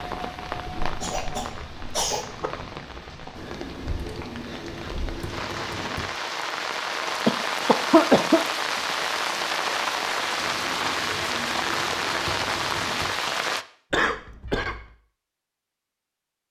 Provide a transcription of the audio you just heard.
(no speech)